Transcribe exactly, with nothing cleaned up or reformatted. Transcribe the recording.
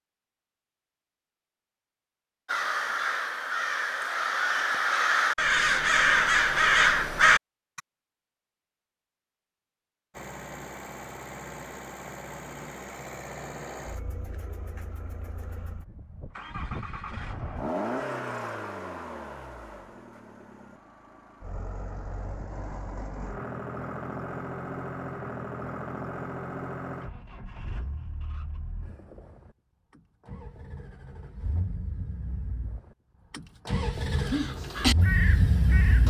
(no speech)